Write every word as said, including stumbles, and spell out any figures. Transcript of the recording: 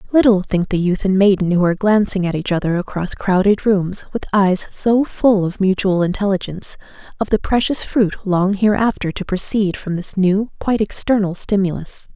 Little think the youth and maiden who are glancing at each other across crowded rooms with eyes so full of mutual intelligence, of the precious fruit long hereafter to proceed from this new, quite external stimulus.